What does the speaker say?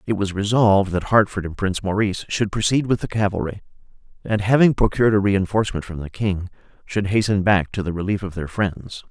it was resolved that Hertford and Prince Maurice should proceed with the cavalry, and having procured a reinforcement from the king, should hasten back to the relief of their friends.